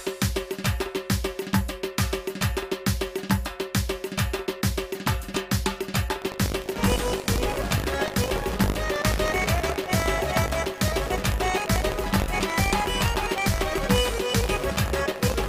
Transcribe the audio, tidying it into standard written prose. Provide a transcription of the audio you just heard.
(no speech)